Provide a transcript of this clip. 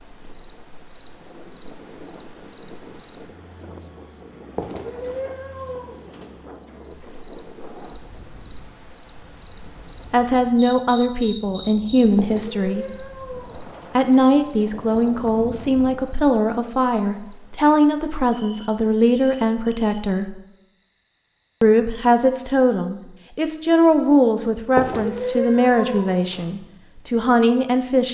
as has no other people in human history. At night, these glowing coals seem like a pillar of fire, telling of the presence of their leader and protector. The group has its totem, its general rules with reference to the marriage relation, to hunting and fishing,